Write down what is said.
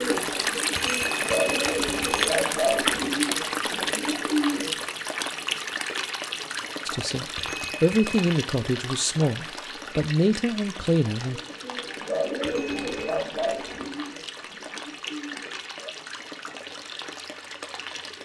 She said. Everything in the cottage was small, but neater and cleaner than